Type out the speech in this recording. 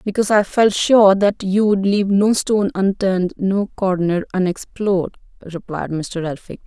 because I felt sure that you would leave no stone unturned, no corner unexplored," replied Mr. Elphick.